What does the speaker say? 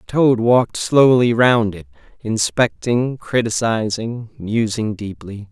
Toad walked slowly round it, inspecting, criticizing, musing deeply.